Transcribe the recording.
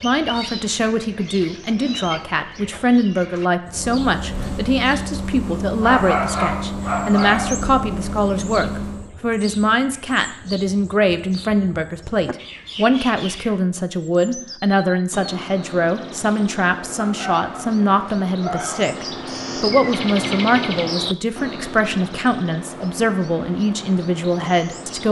Client offered to show what he could do, and did draw a cat, which Frendenberger liked so much that he asked his pupil to elaborate the sketch, and the master copied the scholar's work, for it is Mind's cat that is engraved in Frendenberger's plate. One cat was killed in such a wood, another in such a hedgerow, some entrapped, some shot, some knocked on the head with a stick. But what was most remarkable was the different expression of countenance observable in each individual head, to go